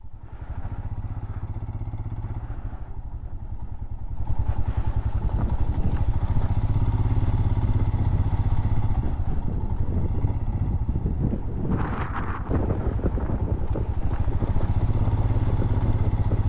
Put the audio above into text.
(no speech)